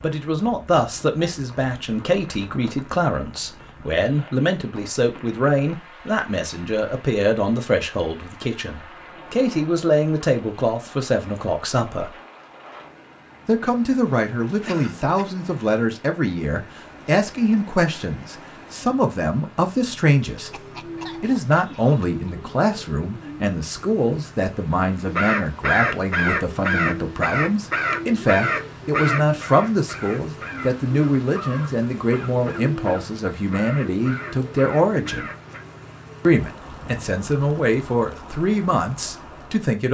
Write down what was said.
But it was not thus that Mrs. Batch and Katy greeted Clarence, when, lamentably soaked with rain, that messenger appeared on the threshold of the kitchen. Katy was laying the tablecloth for 7 o'clock supper. There come to the writer literally thousands of letters every year asking him questions, some of them of the strangest. It is not only in the classroom and the schools that the minds of men are grappling with the fundamental problems. In fact, it was not from the schools that the new religions and the great moral impulses of humanity took their origin. Agreement, and sends them away for 3 months to think it